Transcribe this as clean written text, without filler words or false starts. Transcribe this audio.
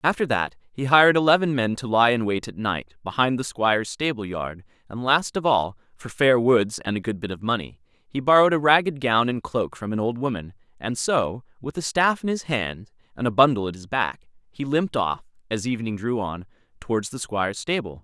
After that, he hired 11 men to lie in wait at night, behind the squire's stable-yard, and last of all, for fair woods and a good bit of money, he borrowed a ragged gown and cloak from an old woman, and so, with a staff in his hand and a bundle at his back, he limped off, as evening drew on, towards the squire's stable.